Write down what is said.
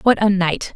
What a night!